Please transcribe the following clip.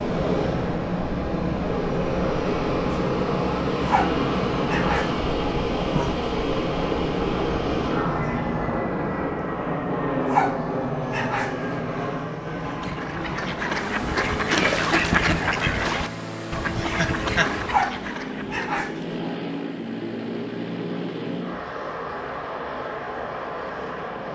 (no speech)